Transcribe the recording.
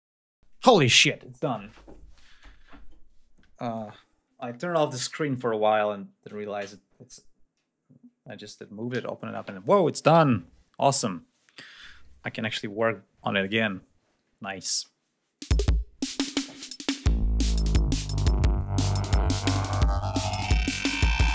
Holy shit, it's done. I turned off the screen for a while and then realized I just moved it, open it up, and whoa, it's done. Awesome. I can actually work on it again. Nice.